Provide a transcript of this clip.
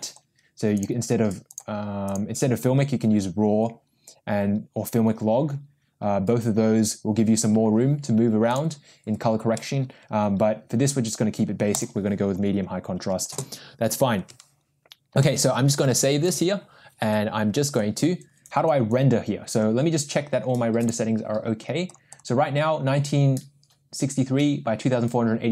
So you can, instead of Filmic, you can use raw or Filmic log. Both of those will give you some more room to move around in color correction. But for this, we're just going to keep it basic. We're going to go with medium high contrast. That's fine. Okay, so I'm just going to save this here, and I'm just going to, how do I render here? So let me just check that all my render settings are okay. So right now, 1963 by 2480